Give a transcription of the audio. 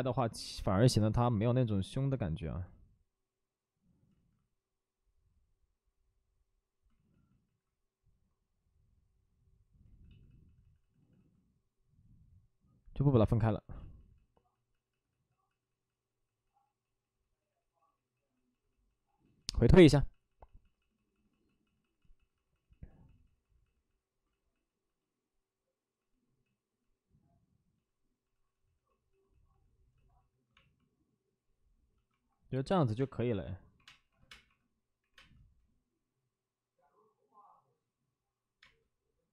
的话，反而显得他没有那种凶的感觉啊。就不把它分开了。回退一下。 就这样子就可以了。